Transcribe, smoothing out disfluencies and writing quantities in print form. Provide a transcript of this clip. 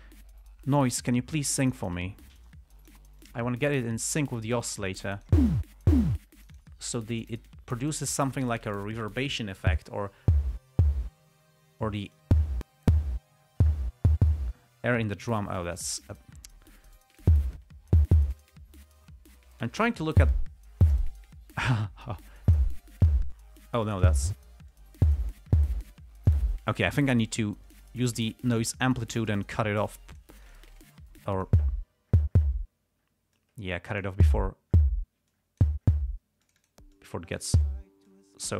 Noise, can you please sing for me? I want to get it in sync with the oscillator. So it produces something like a reverberation effect, or the air in the drum. Oh, that's... I'm trying to look at... Oh no, that's... Okay, I think I need to use the noise amplitude and cut it off. Or... yeah, cut it off before it gets so